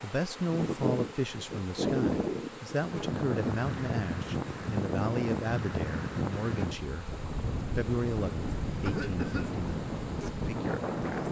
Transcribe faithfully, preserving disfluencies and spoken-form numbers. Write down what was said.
The best-known fall of fishes from the sky is that which occurred at Mountain Ash, in the valley of Aberdare, in Morganshire, February eleventh, eighteen fifty-nine. Figure